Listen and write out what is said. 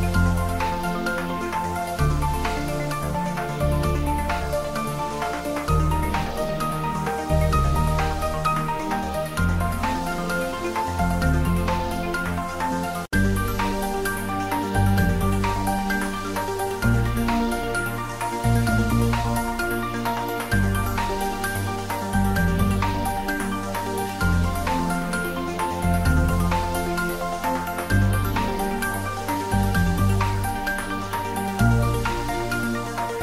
(no speech)